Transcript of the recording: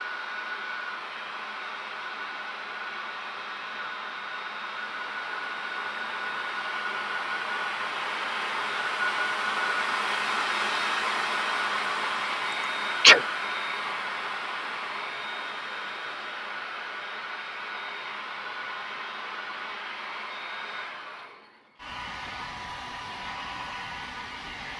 (no speech)